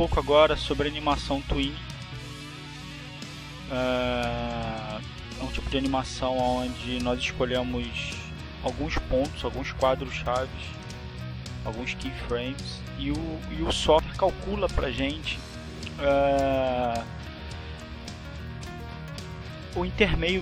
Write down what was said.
pouco agora sobre animação twinning. É um tipo de animação onde nós escolhemos alguns pontos, alguns quadros-chave, alguns keyframes, e o software calcula pra gente o intermeio